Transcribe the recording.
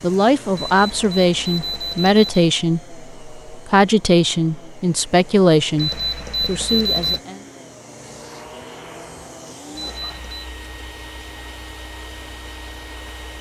The life of observation, meditation, cogitation, and speculation, pursued as an end.